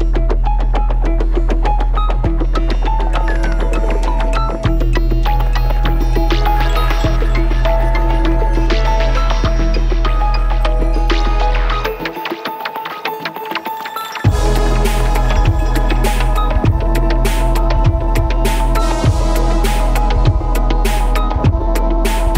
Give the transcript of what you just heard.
(no speech)